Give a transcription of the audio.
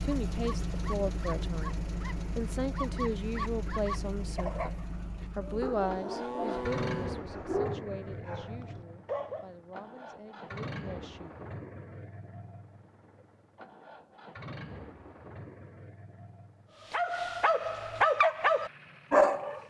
Toomey paced the floor for a time, then sank into his usual place on the sofa. Her blue eyes, whose blueness was accentuated as usual by the robin's egg blue dress shoe.